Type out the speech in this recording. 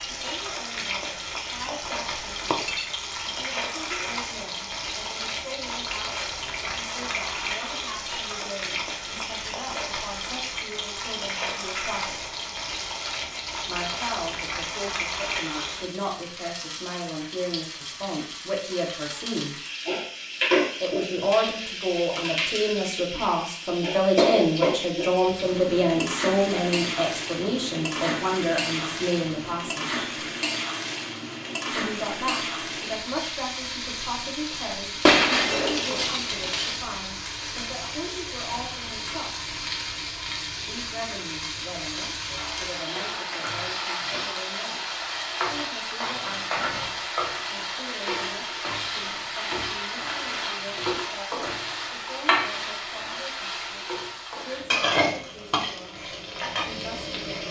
Many animals fly fast at night because the city airplanes that can be so long hours can take up more capacity in the day and spend less upon such food or clothing as we require. My pal, the precocious diplomat, could not repress a smile on hearing this response, which he had foreseen. It would be ordered to go and obtain this repast from the village inn, which had drawn from Bibiaine so many exclamations of wonder and dismay in the passage. When he got back, with as much breath as he could possibly carry, he was very discomfited to find that the empties were all for himself. These revenues, well enough, could have amounted to a very considerable amount. These my favourite articles, and clearly the next best thing that could be missing was the ring itself. The former heir had probably exported goods to other trading lords, and thus would have